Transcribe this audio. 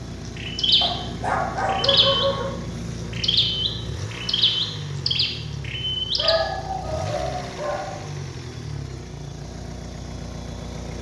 (no speech)